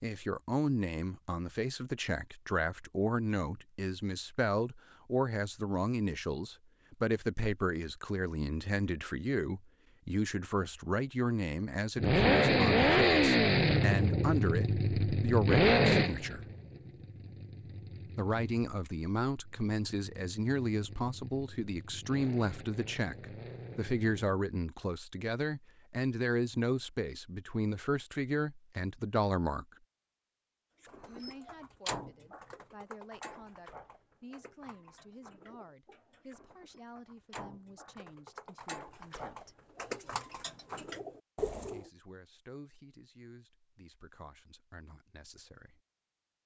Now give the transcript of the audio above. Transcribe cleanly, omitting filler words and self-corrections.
if your own name on the face of the check, draft, or note is misspelled or has the wrong initials, but if the paper is clearly intended for you, you should first write your name as it appears on the face, and under it, your regular signature. The writing of the amount commences as nearly as possible to the extreme left of the check. The figures are written close together, and there is no space between the first figure and the dollar mark. When they had forfeited, by their late conduct, these claims to his regard, his partiality for them was changed into contempt. In cases where a stove heat is used, these precautions are not necessary.